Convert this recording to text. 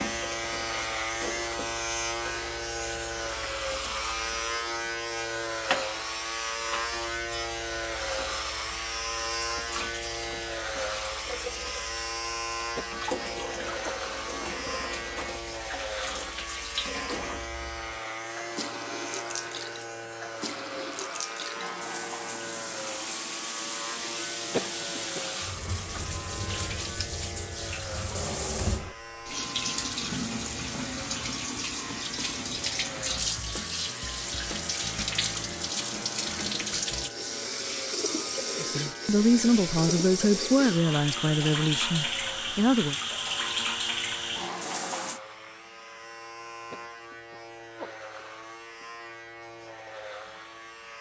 The reasonable part of those hopes were realized by the revolution. In other words,